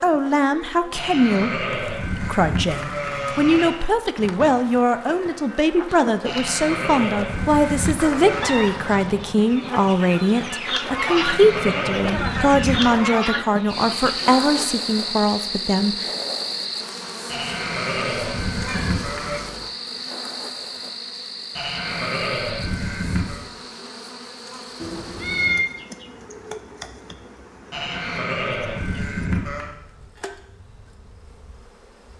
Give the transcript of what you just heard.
"Oh, Lamb, how can you?" cried Jane, "when you know perfectly well you're our own little baby brother that we're so fond of." "Why, this is a victory," cried the king, all radiant. "A complete victory. God and Manjor the cardinal are forever seeking quarrels with them.